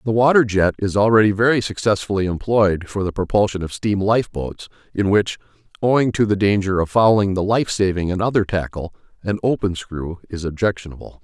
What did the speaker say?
The water jet is already very successfully employed for the propulsion of steam lifeboats, in which, owing to the danger of fouling the life-saving and other tackle, an open screw is objectionable.